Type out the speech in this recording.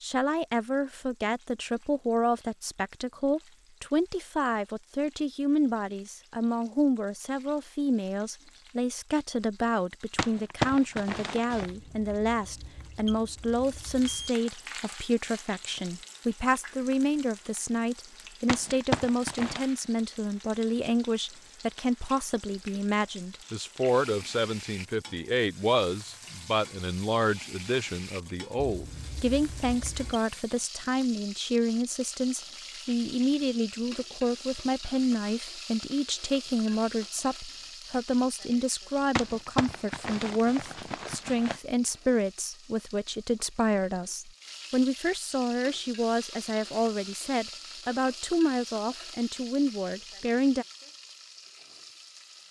Shall I ever forget the triple horror of that spectacle? 25 or 30 human bodies, among whom were several females, lay scattered about between the counter and the galley in the last and most loathsome state of putrefaction. We passed the remainder of this night in a state of the most intense mental and bodily anguish that can possibly be imagined. This fort of 1758 was but an enlarged edition of the old. Giving thanks to God for this timely and cheering assistance, we immediately drew the cork with my penknife, and each taking a moderate sup, felt the most indescribable comfort from the warmth, strength, and spirits with which it inspired us. When we first saw her, she was, as I have already said, about 2 miles off and to windward, bearing down.